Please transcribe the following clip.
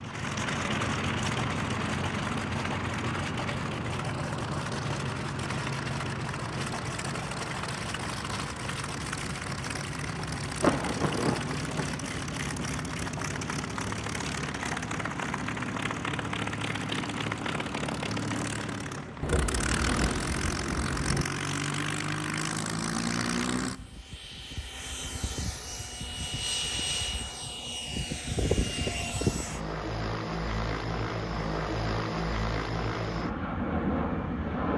(no speech)